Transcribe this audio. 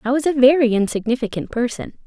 I was a very insignificant person.